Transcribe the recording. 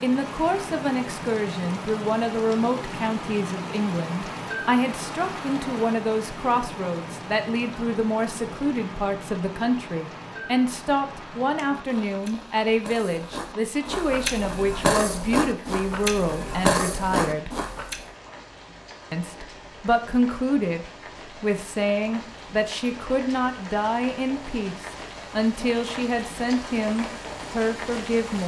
In the course of an excursion through one of the remote counties of England, I had struck into one of those crossroads that lead through the more secluded parts of the country, and stopped one afternoon at a village, the situation of which was beautifully rural and retired, but concluded with saying that she could not die in peace until she had sent him her forgiveness.